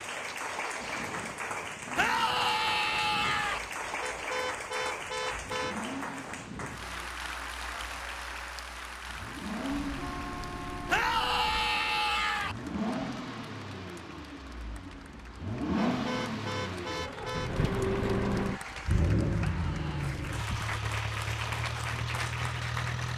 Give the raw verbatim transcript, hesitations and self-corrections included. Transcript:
(no speech)